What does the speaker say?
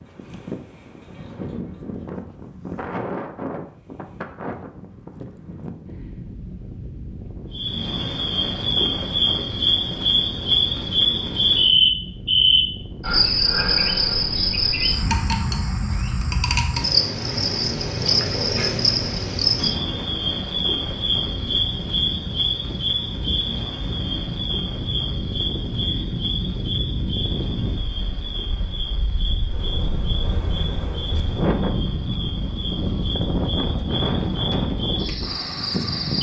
(no speech)